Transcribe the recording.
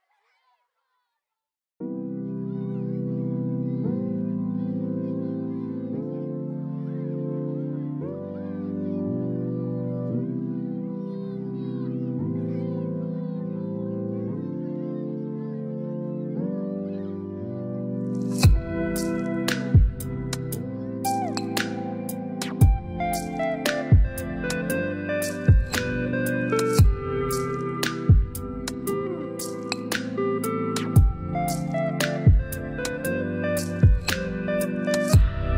(no speech)